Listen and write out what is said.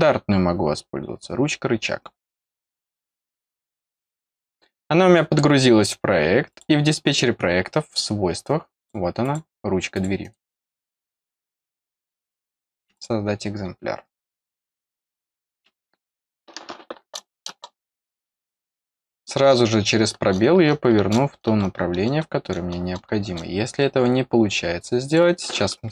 стандартную могу воспользоваться. Ручка-рычаг. Она у меня подгрузилась в проект. И в диспетчере проектов, в свойствах, вот она, ручка двери. Создать экземпляр. Сразу же через пробел ее поверну в то направление, в которое мне необходимо. Если этого не получается сделать, сейчас мы